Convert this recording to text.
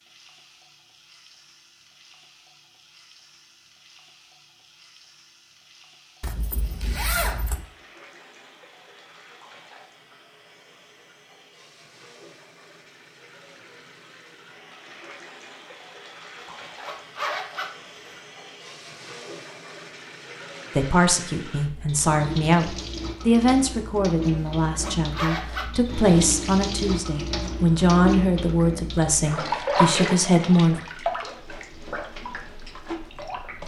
They persecute me and serve me out. The events recorded in the last chapter took place on a Tuesday. When John heard the words of blessing, he shook his head mournfully.